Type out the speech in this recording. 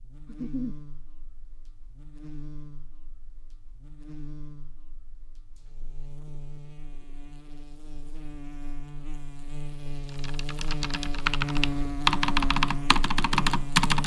(no speech)